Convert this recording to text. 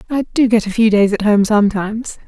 I do get a few days at home sometimes.